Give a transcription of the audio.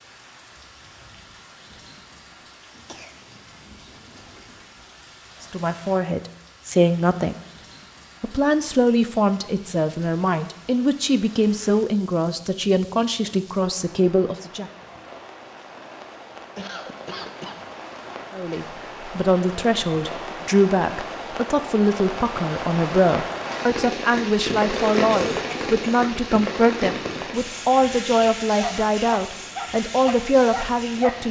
To my forehead, saying nothing. A plan slowly formed itself in her mind, in which she became so engrossed that she unconsciously crossed the cable of the jacket. Slowly, but on the threshold, drew back, a thoughtful little pucker on her brow. Words of anguish lie forlorn, with none to comfort them, with all the joy of life died out, and all the fear of having yet to